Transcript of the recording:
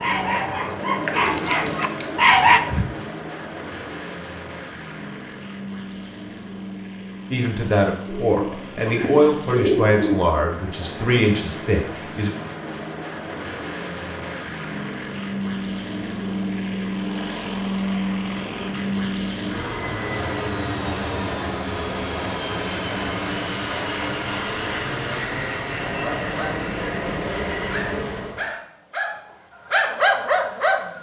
even to that of pork, and the oil furnished by its lard, which is 3 inches thick, is